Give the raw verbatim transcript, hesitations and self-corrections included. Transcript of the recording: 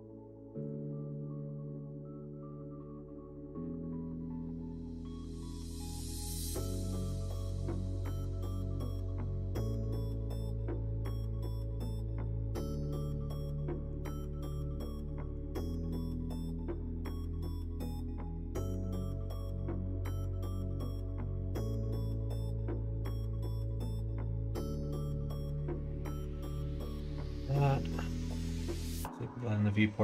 That. So blend the viewport.